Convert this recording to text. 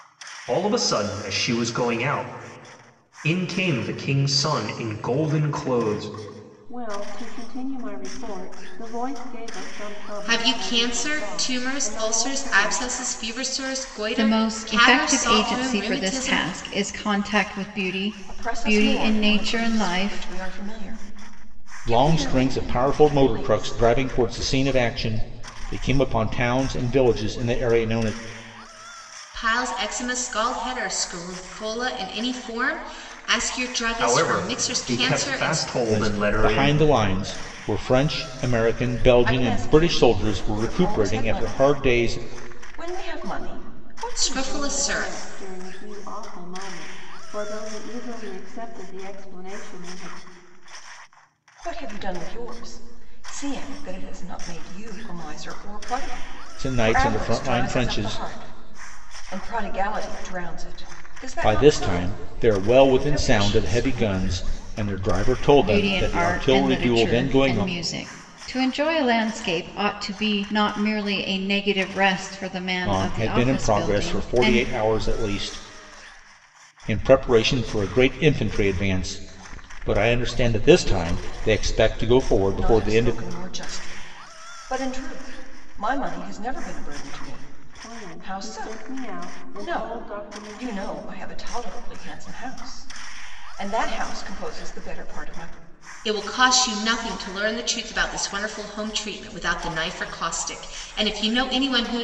All of a sudden, as she was going out, in came the king's son in golden clothes. Well, to continue my report, the voice gave us some trouble. Have you cancer, tumors, ulcers, abscesses, fever sores, goiter? The most effective agency for this task is contact with beauty, beauty in nature and life. We are familiar. Long strings of powerful motor trucks driving towards the scene of action. They came upon towns and villages in the area known as piles, eczema, scald head, or scrofola in any form. Ask your druggist for mixers, cancer, fast hold and let her behind the lines, where French, American, Belgian, and British soldiers were recuperating after hard days. When we have money, scrofola syrup. During a few awful moments, for those who eagerly accepted the explanation. What have you done with yours, seeing that it has not made you a miser or a prodigal? Tonight's in the frontline trenches. And prodigality drowns it. By this time, they are well within sound of the heavy guns, and their driver told them that the artillery duel then going on. Music. To enjoy a landscape ought to be not merely a negative rest for the man of the had been in progress for 48 hours at least, in preparation for a great infantry advance. But I understand that this time they expect to go forward before the end of. But in truth, my money has never been a burden to me. How so? No, you know I have a tolerably handsome house, and that house composes the better part of my. It will cost you nothing to learn the truth about this wonderful home treatment without the knife or caustic, and if you know anyone who